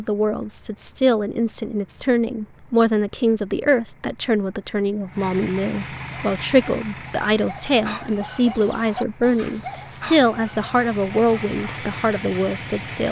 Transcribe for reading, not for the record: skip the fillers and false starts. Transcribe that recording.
The world stood still an instant in its turning, more than the kings of the earth that turned with the turning of Maumee Mill, while trickled the idle tail and the sea-blue eyes were burning. Still as the heart of a whirlwind, the heart of the world stood still.